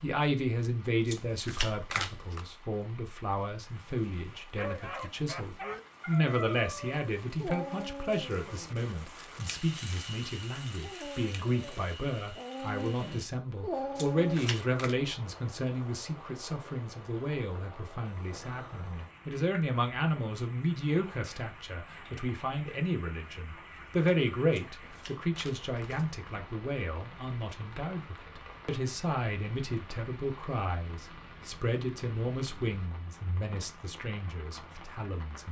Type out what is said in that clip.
The ivy has invaded their superb capitals, formed of flowers and foliage delicately chiselled. Nevertheless, he added that he felt much pleasure at this moment in speaking his native language. Being Greek by birth, I will not dissemble. Already his revelations concerning the secret sufferings of the whale had profoundly saddened me. It is only among animals of mediocre stature that we find any religion. The very great, the creatures gigantic like the whale, are not endowed with it. At his side emitted terrible cries, spread its enormous wings, and menaced the strangers with talons